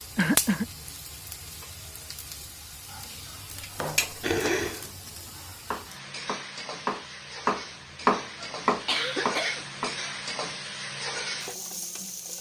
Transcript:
(no speech)